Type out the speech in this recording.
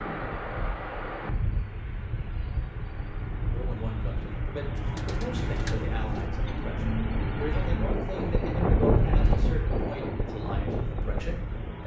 All in one country. But most things are the allies of oppression. There is only one thing that can never go past a certain point, it's alliance with oppression,